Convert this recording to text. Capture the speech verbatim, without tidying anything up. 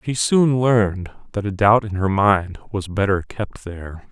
He soon learned that a doubt in her mind was better kept there.